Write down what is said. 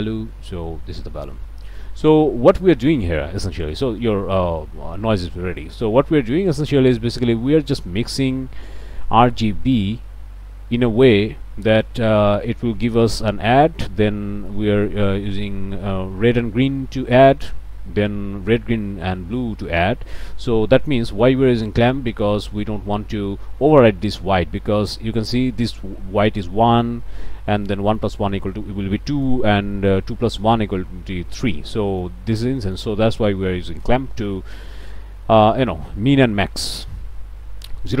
value, so this is the value. So what we are doing here essentially, so your noise is ready. So what we are doing essentially is basically we are just mixing RGB in a way that it will give us an add, then we are using red and green to add, then red, green and blue to add. So that means why we're using clamp, because we don't want to override this white, because you can see this white is 1 and then 1 plus 1 equal to, it will be 2, and 2 plus 1 equal to 3. So this is instance, so that's why we are using clamp to mean and max.